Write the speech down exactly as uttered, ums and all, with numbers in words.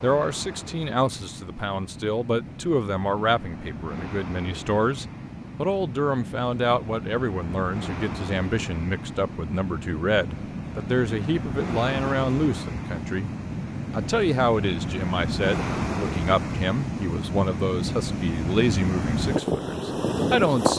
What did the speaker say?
There are sixteen ounces to the pound still, but two of them are wrapping paper in the good many stores. But old Durham found out what everyone learns who gets his ambition mixed up with number two red, that there's a heap of it lying around loose in the country. "I'll tell you how it is, Jim," I said, looking up at him. He was one of those husky, lazy-moving six-footers. "I don't